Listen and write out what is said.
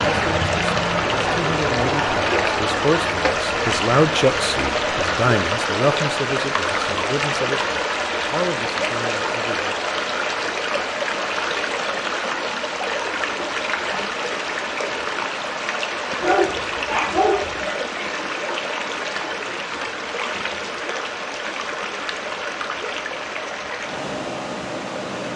His horse voice, his loud check suit, his diamonds, the roughness of his address, and the goodness of his heart, all of this is going on everywhere.